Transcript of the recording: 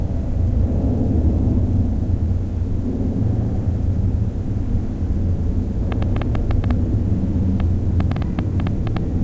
(no speech)